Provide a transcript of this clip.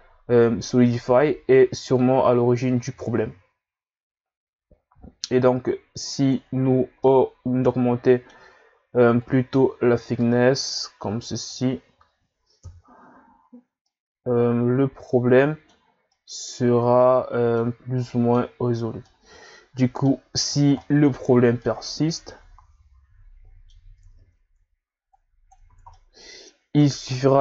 Solidify est sûrement à l'origine du problème. Et donc si nous augmentons plutôt la thickness comme ceci, le problème sera plus ou moins résolu. Du coup, si le problème persiste, il suffira